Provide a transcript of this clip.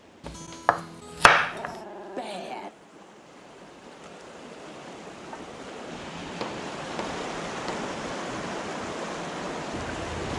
Bad.